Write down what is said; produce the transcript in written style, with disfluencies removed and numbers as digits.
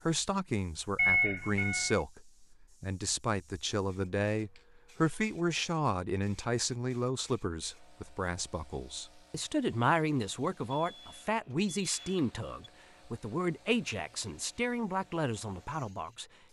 Her stockings were apple-green silk, and despite the chill of the day, her feet were shod in enticingly low slippers with brass buckles. I stood admiring this work of art, a fat, wheezy steam tug, with the word Ajax in staring black letters on the paddle box,